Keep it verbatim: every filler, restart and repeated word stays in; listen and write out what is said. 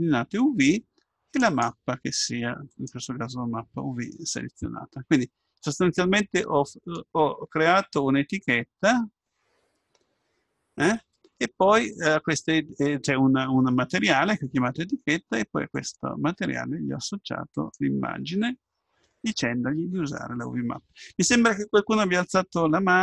selezionate U V e la mappa che sia, in questo caso la mappa U V selezionata. Quindi sostanzialmente ho, ho creato un'etichetta eh, e poi eh, eh, c'è un, un materiale che ho chiamato etichetta e poi a questo materiale gli ho associato l'immagine dicendogli di usare la U V Map. Mi sembra che qualcuno abbia alzato la mano.